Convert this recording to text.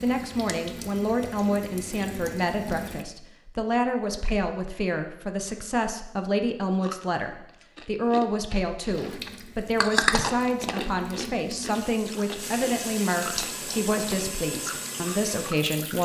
The next morning, when Lord Elmwood and Sandford met at breakfast, the latter was pale with fear for the success of Lady Elmwood's letter. The Earl was pale too, but there was besides upon his face something which evidently marked he was displeased. On this occasion,